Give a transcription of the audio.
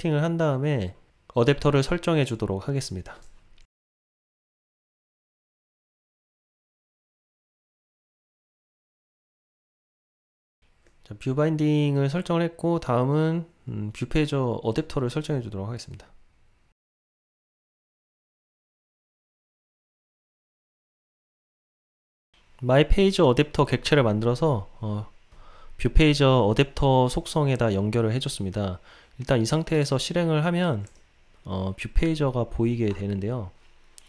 세팅을 한 다음에 어댑터를 설정해 주도록 하겠습니다. 자, 뷰 바인딩을 설정을 했고, 다음은 뷰 페이저 어댑터를 설정해 주도록 하겠습니다. 마이 페이저 어댑터 객체를 만들어서 뷰 페이저 어댑터 속성에다 연결을 해줬습니다. 일단 이 상태에서 실행을 하면 뷰 페이저가 보이게 되는데요.